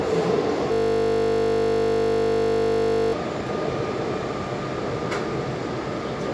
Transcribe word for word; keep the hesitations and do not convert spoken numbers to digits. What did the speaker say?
(no speech)